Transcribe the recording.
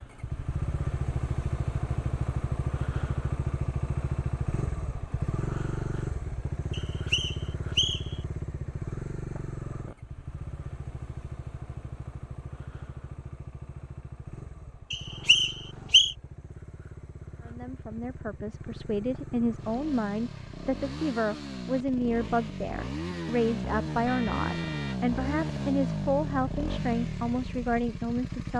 From their purpose, persuaded in his own mind that the fever was a mere bugbear raised up by Arnaud, and perhaps in his full health and strength, almost regarding illness itself